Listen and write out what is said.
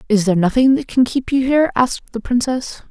"Is there nothing that can keep you here?" asked the princess.